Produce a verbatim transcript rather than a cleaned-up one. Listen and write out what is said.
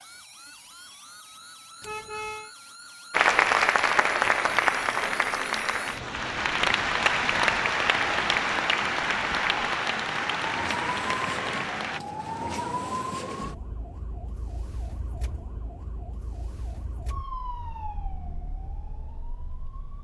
(no speech)